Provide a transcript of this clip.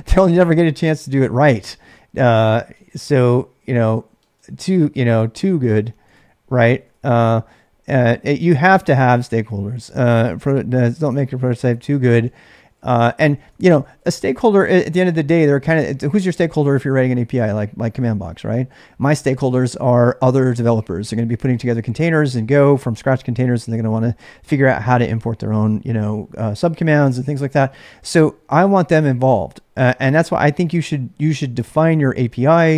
they'll never get a chance to do it right. So, too good, right? You have to have stakeholders. Don't make your prototype too good. And a stakeholder at the end of the day, they're kind of, who's your stakeholder if you're writing an API like Command Box, right? My stakeholders are other developers. They're going to be putting together containers and Go from scratch containers, and they're going to want to figure out how to import their own, subcommands and things like that. So I want them involved, and that's why I think you should define your API